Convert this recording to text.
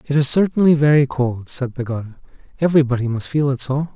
"It is certainly very cold," said Pegora. "Everybody must feel it so."